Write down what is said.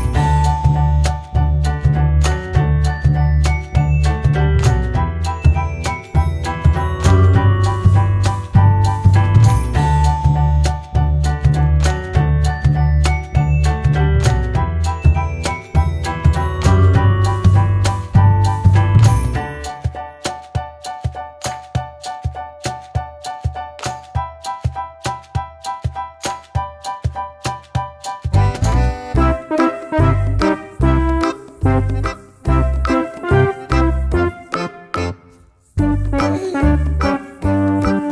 (no speech)